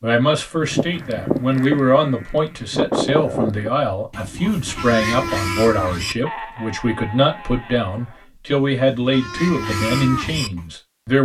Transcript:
But I must first state that, when we were on the point to set sail from the isle, a feud sprang up on board our ship, which we could not put down till we had laid 2 of the men in chains.